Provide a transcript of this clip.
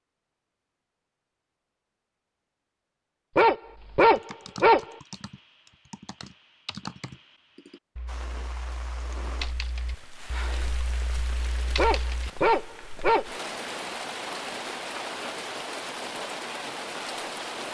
(no speech)